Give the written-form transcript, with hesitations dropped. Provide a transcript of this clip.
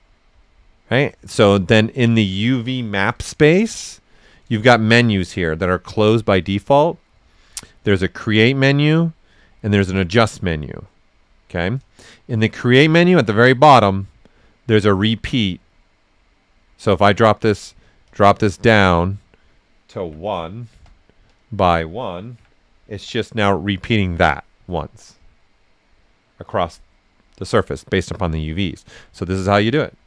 Right? So then in the UV map space, you've got menus here that are closed by default. There's a create menu and there's an adjust menu. Okay? In the create menu at the very bottom, there's a repeat. So if I drop this down to 1 by 1, it's just now repeating that once across the surface based upon the UVs. So this is how you do it.